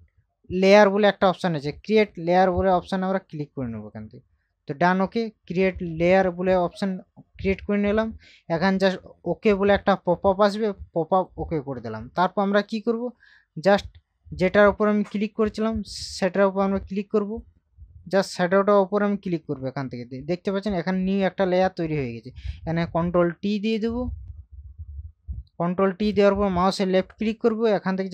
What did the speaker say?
Layer বলে একটা option আছে, ক্রিয়েট লেয়ার বলে অপশান আমরা ক্লিক করে নেবো এখান থেকে। তো ডান ওকে, ক্রিয়েট লেয়ার বলে অপশান ক্রিয়েট করে নিলাম। এখন জাস্ট ওকে বলে একটা পপ আপ আসবে, পপ আপ ওকে করে দিলাম। তারপর আমরা কি করব, জাস্ট যেটার উপর আমি ক্লিক করেছিলাম সেটার উপর আমরা ক্লিক করব, জাস্ট শ্যাডোটার উপর আমি ক্লিক করবো। এখান থেকে দেখতে পাচ্ছেন এখানে নিউ একটা লেয়ার তৈরি হয়ে গেছে। এখানে কন্ট্রোল টি দিয়ে দেবো, কন্ট্রোল টি দেওয়ার পর মাউসের লেফট ক্লিক করবো, এখান থেকে